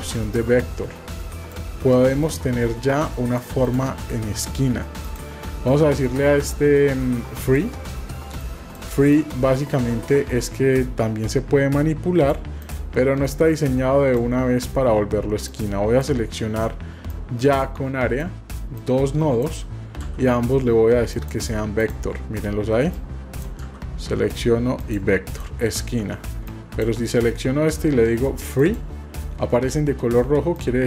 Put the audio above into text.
opción de vector. Podemos tener ya una forma en esquina. Vamos a decirle a este free. Free básicamente es que también se puede manipular, pero no está diseñado de una vez para volverlo esquina. Voy a seleccionar ya con área 2 nodos y a ambos le voy a decir que sean vector. Mírenlos ahí. Selecciono y vector, esquina. Pero si selecciono este y le digo free, aparecen de color rojo, quiere